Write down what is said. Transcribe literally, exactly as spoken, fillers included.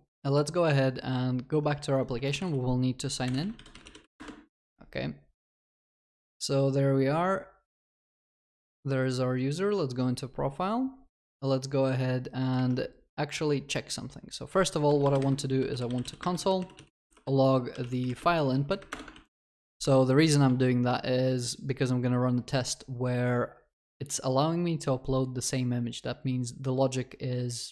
Now let's go ahead and go back to our application. We will need to sign in. Okay. So there we are. There's our user. Let's go into profile. Let's go ahead and actually check something. So first of all, what I want to do is I want to console log the file input. So the reason I'm doing that is because I'm going to run a test where it's allowing me to upload the same image. That means the logic is